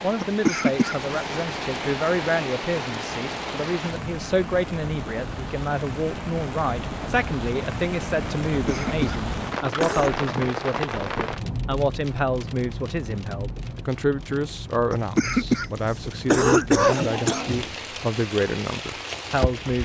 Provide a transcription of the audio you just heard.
One of the middle states has a representative who very rarely appears in this seat, for the reason that he is so great an inebriate that he can neither walk nor ride. Secondly, a thing is said to move as an agent, as what alters moves what is altered, and what impels moves what is impelled. The contributors are anonymous, but I have succeeded in getting the identity of the greater number. Impels moves